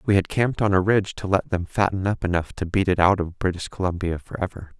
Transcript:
We had camped on a ridge to let them fatten up enough to beat it out of British Columbia forever.